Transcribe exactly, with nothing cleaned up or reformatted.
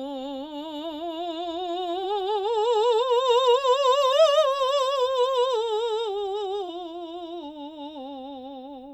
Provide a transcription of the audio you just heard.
(no speech)